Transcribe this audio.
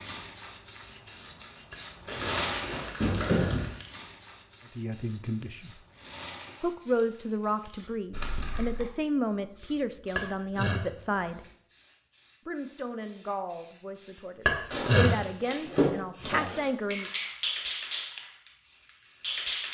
Yet in condition. Hook rose to the rock to breathe, and at the same moment Peter scaled it on the opposite side. Brimstone and gall, voiced the tortoise. Say that again, and I'll cast anchor in the...